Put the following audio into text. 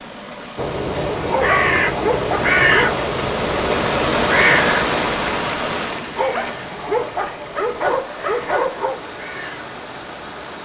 (no speech)